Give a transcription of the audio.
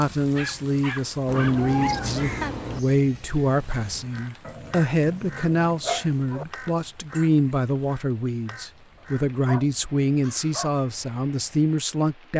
Monotonously the solemn reeds waved to our passing. Ahead the canal shimmered, blotched green by the water weeds. With a grinding swing and seesaw of sound the steamer slunk